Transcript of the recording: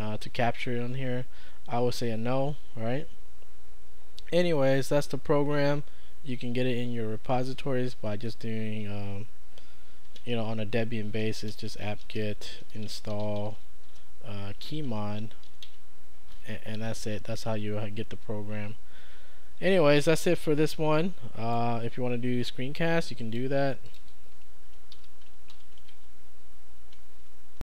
to capture it on here, I would say a no, right? Anyways, that's the program. You can get it in your repositories by just doing you know, on a Debian basis, just apt-get install keymon, and that's it. That's how you get the program. Anyways, that's it for this one. If you want to do screencast, you can do that.